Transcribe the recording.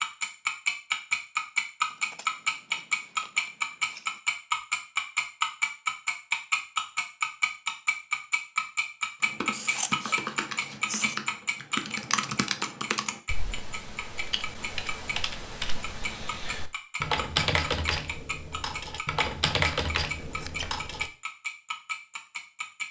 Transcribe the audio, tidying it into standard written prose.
(no speech)